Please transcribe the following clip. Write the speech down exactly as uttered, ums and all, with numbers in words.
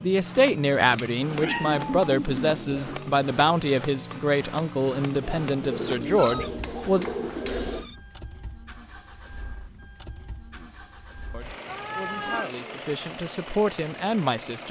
The estate near Aberdeen, which my brother possesses by the bounty of his great uncle independent of Sir George, was was entirely sufficient to support him and my sister.